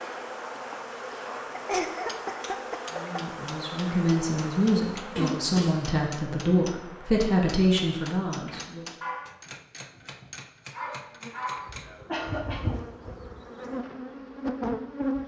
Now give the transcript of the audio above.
It was recommencing his music when someone tapped at the door. Fit habitation for gods.